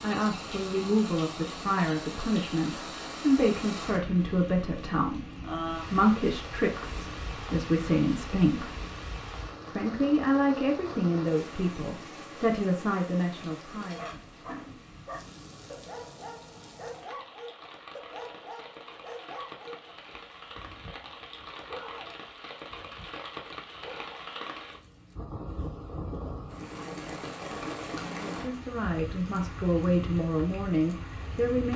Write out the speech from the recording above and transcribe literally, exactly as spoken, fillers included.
I asked for the removal of this friar as a punishment, and they transferred him to a better town. Monkish tricks, as we say in Spain. Frankly, I like everything in those people, setting aside the national pride. I have just arrived and must go away tomorrow morning. There remains